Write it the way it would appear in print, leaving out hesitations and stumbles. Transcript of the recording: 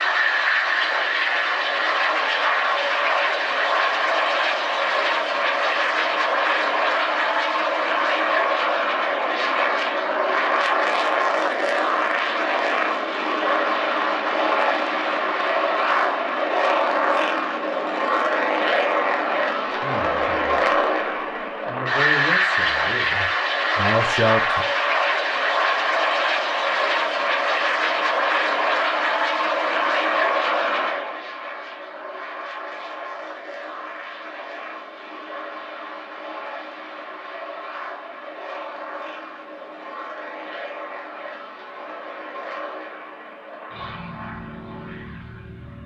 Shout.